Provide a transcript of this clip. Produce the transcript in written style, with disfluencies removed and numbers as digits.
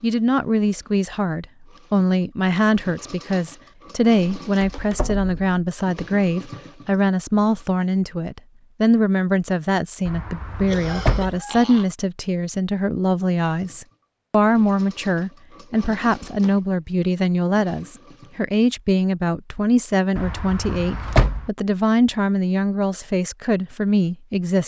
You did not really squeeze hard, only my hand hurts because today, when I pressed it on the ground beside the grave, I ran a small thorn into it." Then the remembrance of that scene at the burial brought a sudden mist of tears into her lovely eyes. Far more mature, and perhaps a nobler beauty than Yoletta's, her age being about 27 or 28, but the divine charm in the young girl's face could, for me, exist